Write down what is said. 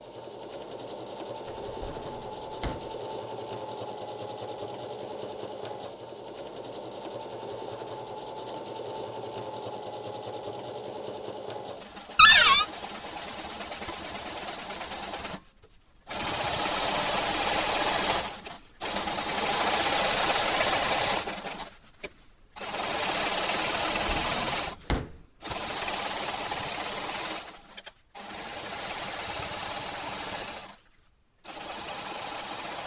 (no speech)